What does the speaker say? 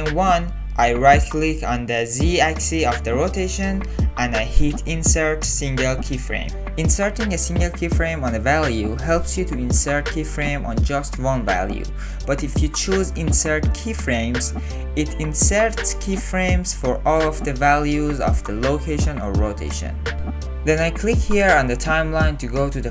1, I right click on the Z axis of the rotation and I hit insert single keyframe. Inserting a single keyframe on a value helps you to insert keyframe on just one value, but if you choose insert keyframes, it inserts keyframes for all of the values of the location or rotation. Then I click here on the timeline to go to the